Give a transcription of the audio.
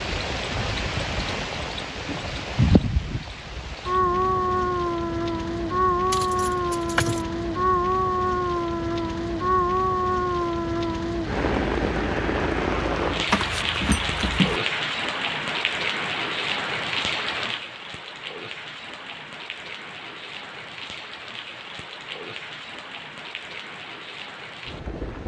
(no speech)